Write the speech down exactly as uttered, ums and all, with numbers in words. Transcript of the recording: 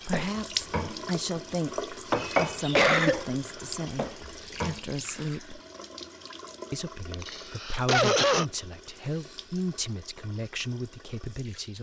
Perhaps I shall think of some kind things to say after a sleep. His opinion, the powers of the intellect held intimate connection with the capabilities